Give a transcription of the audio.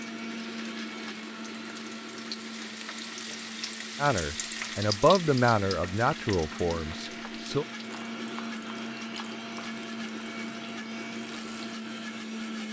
manner, and above the manner of natural forms, so